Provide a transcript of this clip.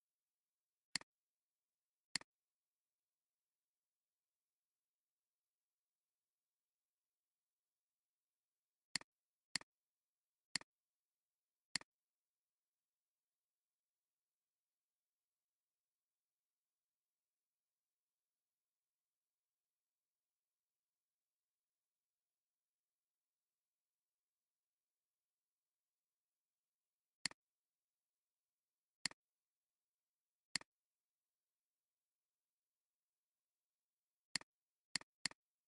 (no speech)